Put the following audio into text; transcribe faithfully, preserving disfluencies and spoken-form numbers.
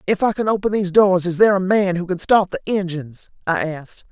"If I can open these doors, is there a man who can start the engines?" I asked.